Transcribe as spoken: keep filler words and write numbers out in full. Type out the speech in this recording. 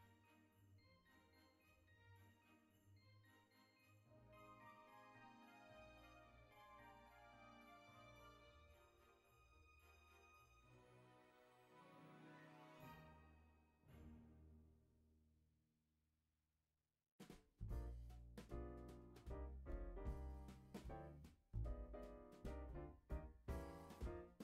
(no speech)